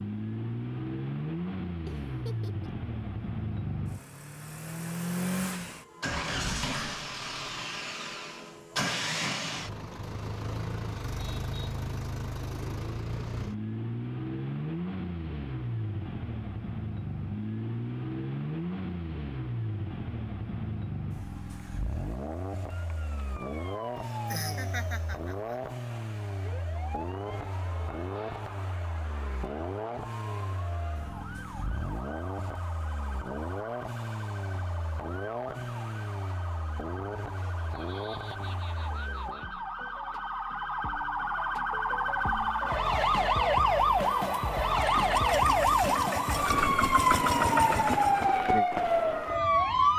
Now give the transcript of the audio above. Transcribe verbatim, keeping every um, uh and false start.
(no speech)